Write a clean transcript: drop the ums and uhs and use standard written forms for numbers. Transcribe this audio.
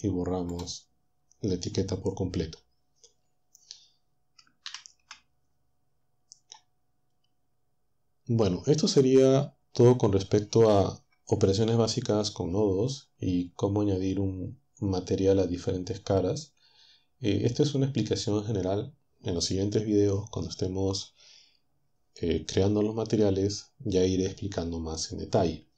y borramos la etiqueta por completo. Bueno, esto sería todo con respecto a operaciones básicas con nodos y cómo añadir un material a diferentes caras. Esta es una explicación general. En los siguientes videos, cuando estemos creando los materiales, ya iré explicando más en detalle.